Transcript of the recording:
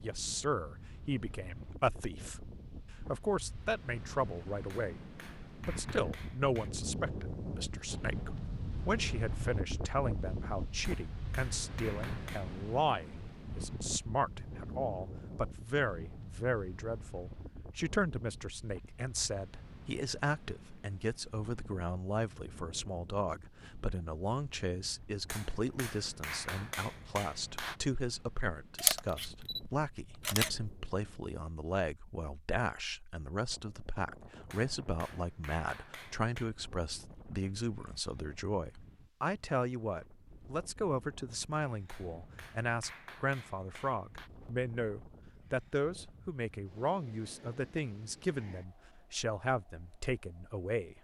Yes, sir, he became a thief. Of course, that made trouble right away, but still, no one suspected Mr. Snake. When she had finished telling them how cheating and stealing and lying isn't smart at all, but very, very dreadful, she turned to Mr. Snake and said, "He is active and gets over the ground lively for a small dog, but in a long chase is completely distanced and outclassed to his apparent disgust. Blackie nips him playfully on the leg, while Dash and the rest of the pack race about like mad, trying to express the exuberance of their joy. I tell you what, let's go over to the Smiling Pool and ask Grandfather Frog. May know that those who make a wrong use of the things given them shall have them taken away."